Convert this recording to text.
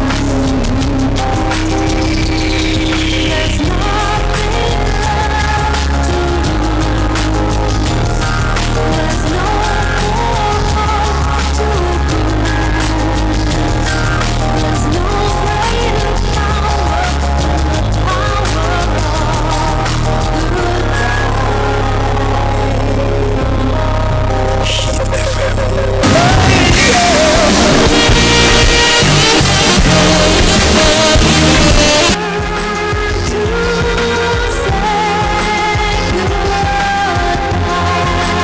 (no speech)